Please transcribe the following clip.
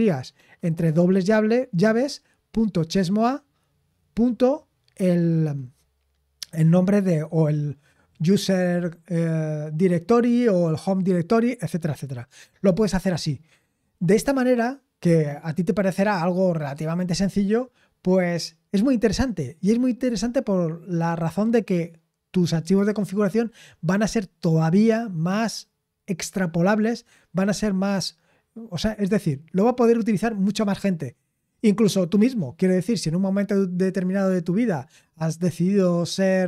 entre dobles llaves .chessmoa.el nombre de o el user directory o el home directory, etcétera, etcétera. Lo puedes hacer así. De esta manera, que a ti te parecerá algo relativamente sencillo, pues es muy interesante. Y es muy interesante por la razón de que tus archivos de configuración van a ser todavía más extrapolables, van a ser más... O sea, es decir, lo va a poder utilizar mucha más gente. Incluso tú mismo. Quiero decir, si en un momento determinado de tu vida has decidido ser